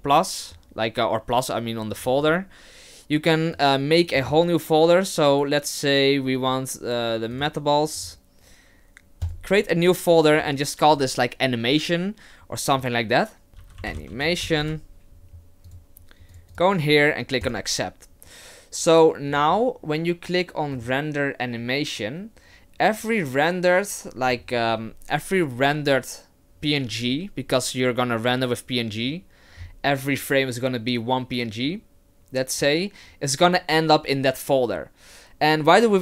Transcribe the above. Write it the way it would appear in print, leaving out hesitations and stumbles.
plus, I mean on the folder, you can make a whole new folder. So let's say we want the metaballs. Create a new folder and just call this like animation or something like that. Animation. Go in here and click on accept. So now when you click on render animation, every rendered PNG, because you're gonna render with PNG, every frame is gonna be one PNG, let's say, is gonna end up in that folder. And why do we